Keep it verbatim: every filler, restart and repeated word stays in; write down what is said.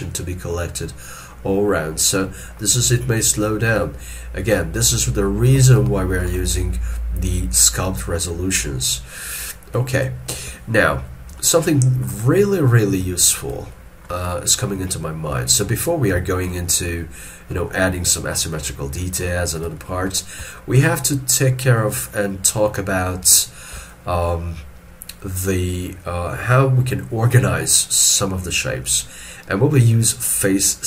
to be collected all around. So this is, it may slow down. Again, this is the reason why we are using the sculpt resolutions. Okay, now something really really useful uh, is coming into my mind. So before we are going into, you know, adding some asymmetrical details and other parts, we have to take care of and talk about um, the uh, how we can organize some of the shapes. And when we use face